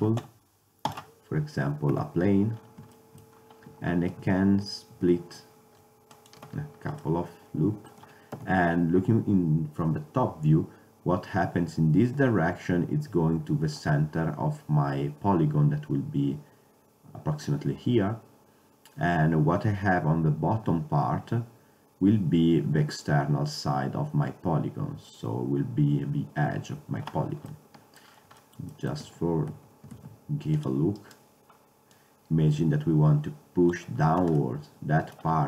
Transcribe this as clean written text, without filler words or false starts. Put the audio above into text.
for example a plane, and I can split a couple of loops, and looking in from the top view, what happens in this direction, it's going to the center of my polygon that will be approximately here, and what I have on the bottom part will be the external side of my polygon, so will be the edge of my polygon. Just for give a look, imagine that we want to push downwards that part